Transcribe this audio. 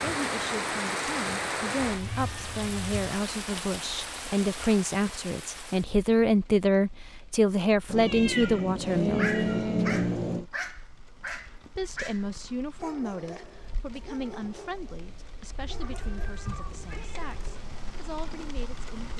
he issued from the town, again up sprang a hare out of a bush, and the prince after it, and hither and thither, till the hare fled into the watermill. The best and most uniform motive for becoming unfriendly, especially between persons of the same sex, has already made its influence.